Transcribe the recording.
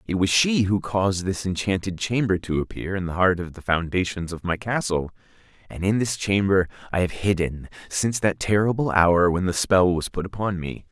It was she who caused this enchanted chamber to appear in the heart of the foundations of my castle, and in this chamber I have hidden since that terrible hour when the spell was put upon me.